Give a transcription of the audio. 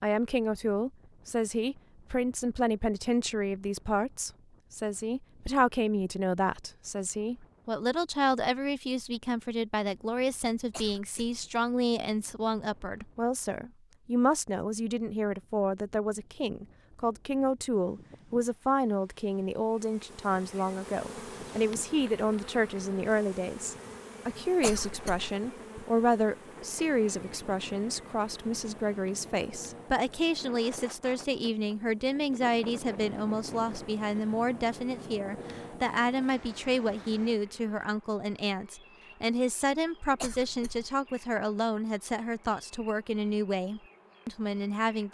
"I am King O'Toole," says he, "prince and plenipotentiary of these parts," says he. "But how came ye to know that?" says he. What little child ever refused to be comforted by that glorious sense of being seized strongly and swung upward? "Well, sir, you must know, as you didn't hear it afore, that there was a king, called King O'Toole, who was a fine old king in the old ancient times long ago, and it was he that owned the churches in the early days." A curious expression, or rather series of expressions, crossed Mrs. Greggory's face. But occasionally, since Thursday evening, her dim anxieties had been almost lost behind the more definite fear that Adam might betray what he knew to her uncle and aunt, and his sudden proposition to talk with her alone had set her thoughts to work in a new way. Gentlemen, in having